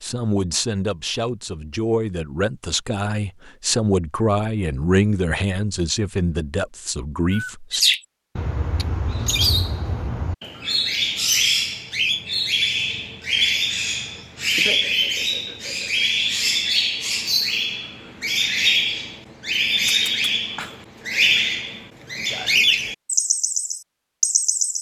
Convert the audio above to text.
Some would send up shouts of joy that rent the sky. Some would cry and wring their hands as if in the depths of grief.